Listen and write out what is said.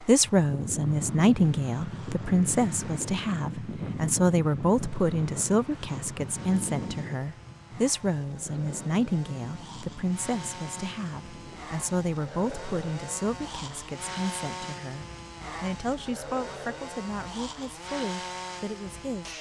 This rose and this nightingale the princess was to have, and so they were both put into silver caskets and sent to her. This rose and this nightingale the princess was to have, and so they were both put into silver caskets and sent to her. And until she spoke, Freckles had not realized fully that it was his.